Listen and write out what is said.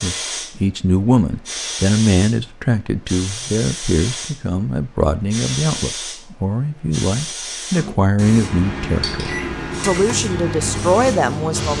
With each new woman that a man is attracted to, there appears to come a broadening of the outlook, or if you like, an acquiring of new territory. The solution to destroy them was the